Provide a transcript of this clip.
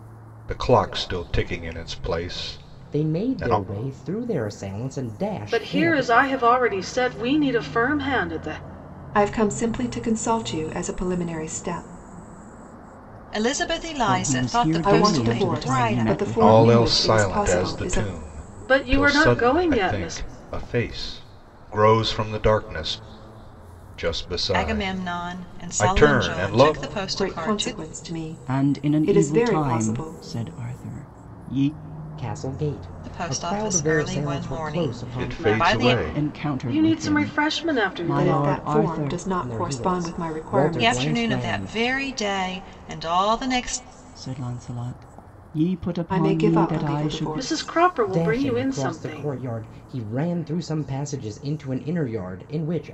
the clock still ticking in its place. They made their way through their assailants and dashed. But here, as I have already said, we need a firm hand at the... I have come simply to consult you as a preliminary step. Elizabeth Eliza thought the post would be brighter, but the all else silent as the tomb. But you are not going yet, Miss. A face grows from the darkness just beside. Agamemnon and Solomon John took the post of consequence to me. And in an evil time, said Arthur, ye Castle Gate. The post office early one morning. It fades away. You need some refreshment after you leave. That form does not correspond with my requirements. The afternoon of that very day, and all the next, said Lancelot. Ye put upon me that I should... Mrs. Cropper will bring you in something. He ran through some passages into an inner yard, in which,